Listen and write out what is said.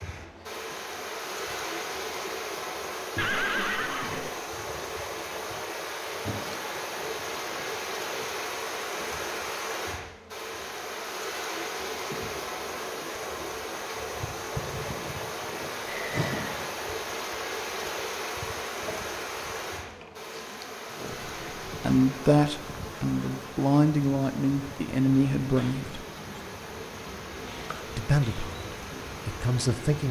And that and the blinding lightning the enemy had braved. Depend upon it, it comes of thinking